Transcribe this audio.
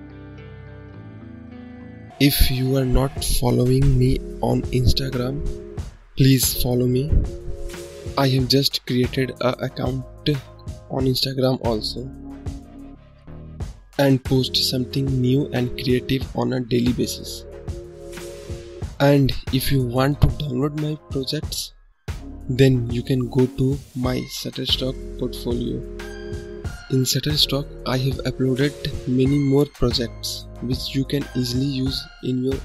If you are not following me on Instagram, please follow me. I have just created an account on Instagram also and post something new and creative on a daily basis. And if you want to download my projects, then you can go to my Shutterstock portfolio. In Shutterstock, I have uploaded many more projects which you can easily use in your